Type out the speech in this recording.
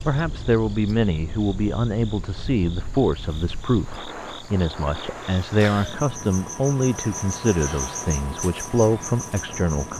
Perhaps there will be many who will be unable to see the force of this proof, inasmuch as they are accustomed only to consider those things which flow from external